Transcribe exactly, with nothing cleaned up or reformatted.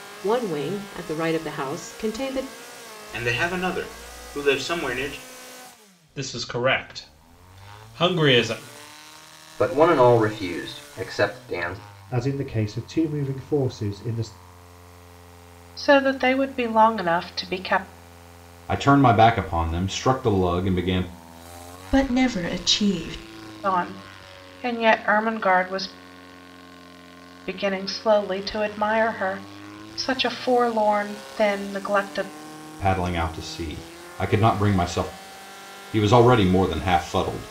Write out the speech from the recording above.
One wing, at the right of the house, contained the... And they have another, who lives somewhere near... This is correct. Hungary is a... But one and all refused, except Dan. As in the case of two moving forces in the... So that they would be long enough to be kept... I turned my back upon them, struck the lug, and began... But never achieved. On. And yet Ermengarde was beginning slowly to admire her. Such a forlorn, thin, neglected... Paddling out to sea. I could not bring myself... He was already more than half fuddled.